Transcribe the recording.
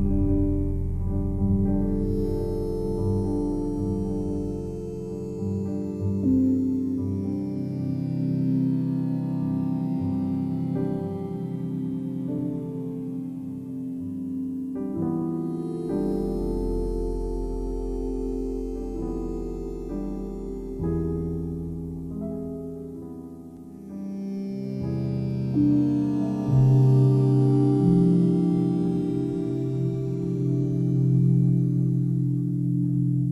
(no speech)